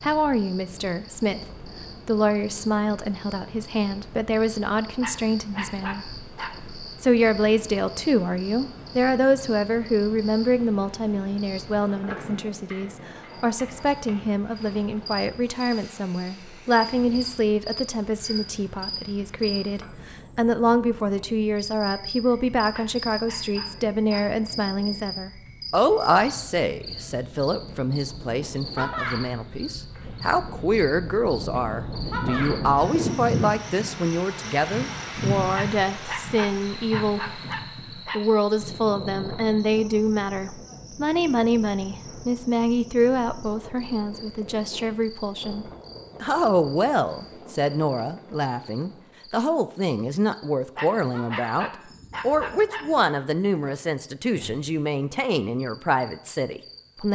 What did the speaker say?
"How are you, Mr. Smith?" The lawyer smiled and held out his hand, but there was an odd constraint in his manner. "So you're a Blaisdell too, are you?" There are those, however, who, remembering the multimillionaire's well-known eccentricities, or suspecting him of living in quiet retirement somewhere, laughing in his sleeve at the tempest in the teapot that he has created, and that long before the 2 years are up he will be back on Chicago streets, debonair and smiling as ever. "Oh, I say," said Philip from his place in front of the mantelpiece, "how queer girls are. Do you always fight like this when you're together?" "War, death, sin, evil. The world is full of them, and they do matter. Money, money, money." Miss Maggie threw out both her hands with a gesture of repulsion. "Oh, well," said Nora, laughing, "the whole thing is not worth quarreling about. Or which one of the numerous institutions you maintain in your private city?"